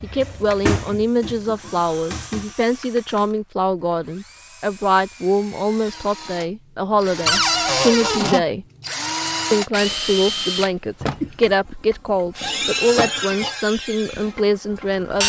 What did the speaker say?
He kept dwelling on images of flowers. He fancied a charming flower garden, a bright, warm, almost hot day, a holiday, Trinity Day. Inclined to pull off the blanket, get up, get cold, but all at once something unpleasant ran over